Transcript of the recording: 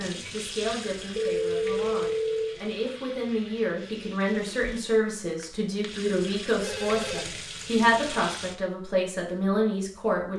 The scale dipped in favor of Milan. And if within the year he could render certain services to Duke Ludovico Sforza, he had the prospect of a place at the Milanese court